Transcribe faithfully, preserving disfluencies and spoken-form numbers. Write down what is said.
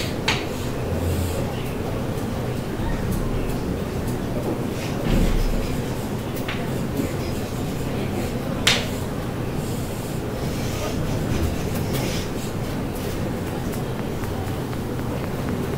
(no speech)